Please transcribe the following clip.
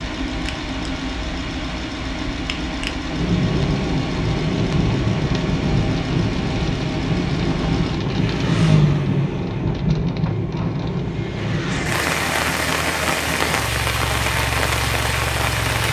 (no speech)